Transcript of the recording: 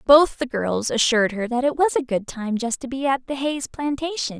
Both the girls assured her that it was a good time just to be at the Hayes plantation.